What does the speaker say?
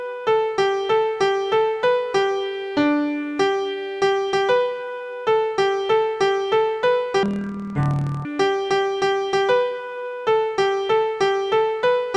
(no speech)